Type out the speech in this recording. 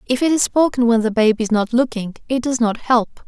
If it is spoken when the baby is not looking, it does not help.